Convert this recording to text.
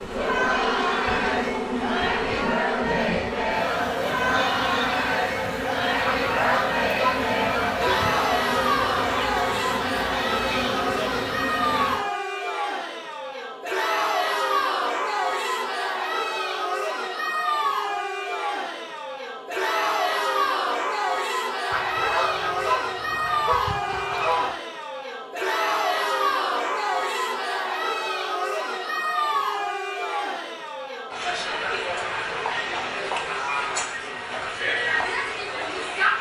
(no speech)